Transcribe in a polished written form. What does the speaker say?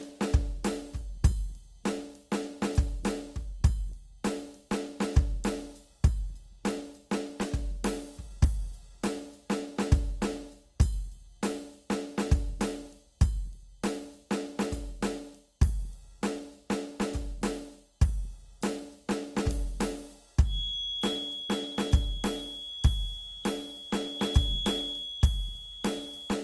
(no speech)